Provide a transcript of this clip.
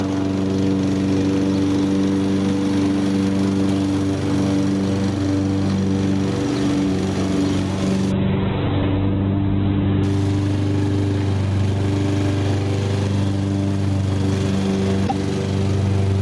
(no speech)